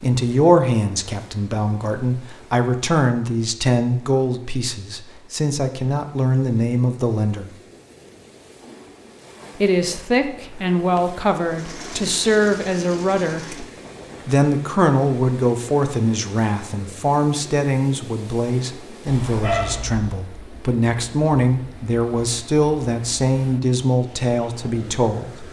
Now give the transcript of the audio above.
Into your hands, Captain Baumgarten, I return these 10 gold pieces, since I cannot learn the name of the lender. It is thick and well covered, to serve as a rudder. Then the colonel would go forth in his wrath, and farmsteadings would blaze, and villages tremble. But next morning there was still that same dismal tale to be told.